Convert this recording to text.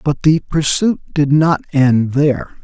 But the pursuit did not end there.